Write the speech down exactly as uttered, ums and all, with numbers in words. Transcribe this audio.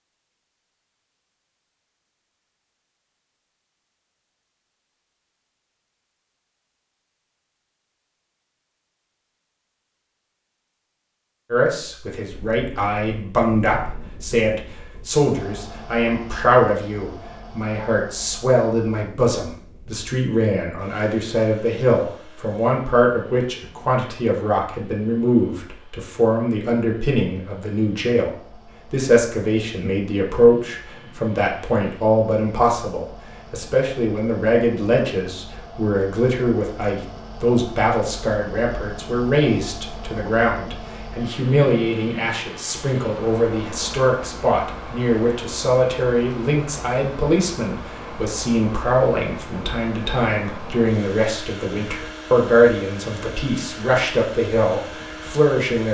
With his right eye bunged up, said, "Soldiers, I am proud of you." My heart swelled in my bosom. The street ran on either side of the hill, from one part of which a quantity of rock had been removed to form the underpinning of the new jail. This excavation made the approach from that point all but impossible, especially when the ragged ledges were aglitter with ice. Those battle-scarred ramparts were razed to the ground, and humiliating ashes sprinkled over the historic spot near which a solitary lynx-eyed policeman was seen prowling from time to time during the rest of the winter. Four guardians of the peace rushed up the hill, flourishing their